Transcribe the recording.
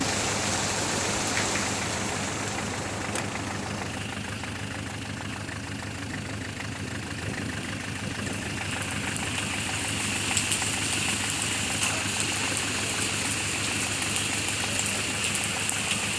(no speech)